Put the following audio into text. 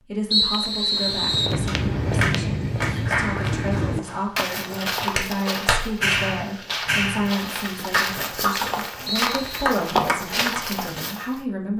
It is impossible to go back to the same conversation. To talk of trifles is awkward, and yet the desire to speak is there, and silence seems like an expectation. What a good fellow he is, and he's converted. How he remembers